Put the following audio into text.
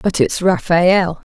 but it's Raphael.